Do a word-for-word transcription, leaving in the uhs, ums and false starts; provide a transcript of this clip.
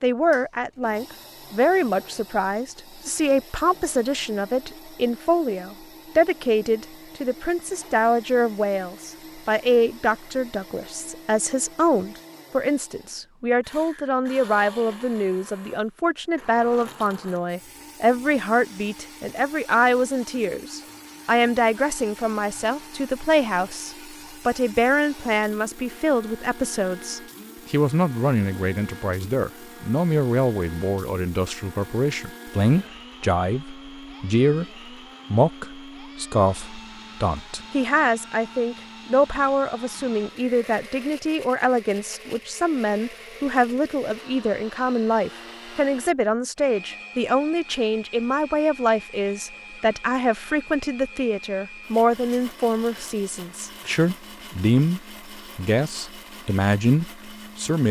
They were, at length, very much surprised to see a pompous edition of it in folio, dedicated to the Princess Dowager of Wales, by a Doctor Douglas, as his own. For instance, we are told that on the arrival of the news of the unfortunate Battle of Fontenoy, every heart beat and every eye was in tears. I am digressing from myself to the playhouse, but a barren plan must be filled with episodes. He was not running a great enterprise there, no mere railway board or industrial corporation. Fling, jive, jeer, mock, scoff, taunt. He has, I think, no power of assuming either that dignity or elegance which some men, who have little of either in common life, can exhibit on the stage. The only change in my way of life is that I have frequented the theatre more than in former seasons. Picture, deem, guess, imagine, surmise.